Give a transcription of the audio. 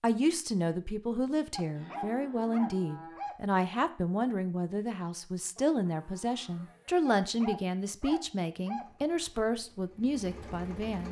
I used to know the people who lived here very well indeed, and I have been wondering whether the house was still in their possession. After luncheon began the speech-making, interspersed with music by the band.